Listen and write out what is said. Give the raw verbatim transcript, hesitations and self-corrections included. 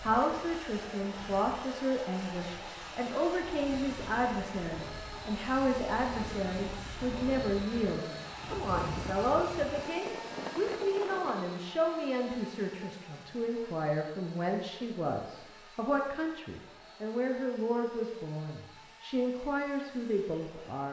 how Sir Tristram fought with Sir Anguish and overcame his adversary, and how his adversary would never yield. "Come on, fellows," said the King, "with me anon, and show me unto Sir Tristram," to inquire from whence she was, of what country, and where her lord was born. She inquires who they both are.